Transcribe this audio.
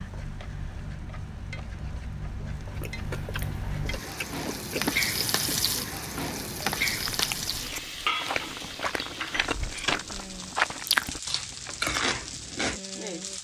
(no speech)